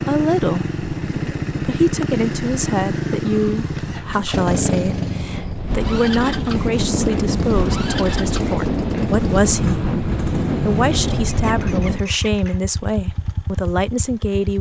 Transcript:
"A little. But he took it into his head that how shall I say it? That you were not ungraciously disposed towards Mr. Thornton." What was he? And why should he stab her with her shame in this way? With a lightness and gaiety